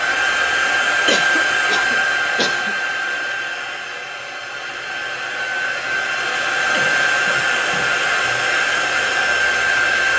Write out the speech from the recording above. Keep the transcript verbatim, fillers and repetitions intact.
(no speech)